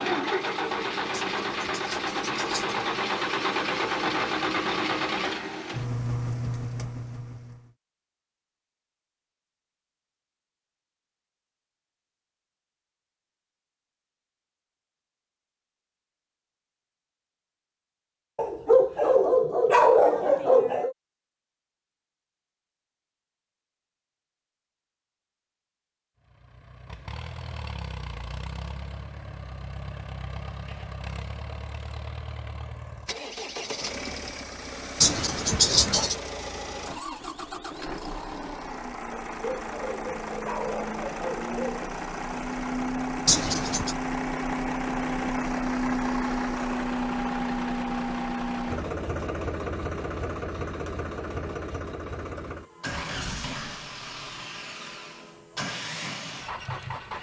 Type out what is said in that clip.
(no speech)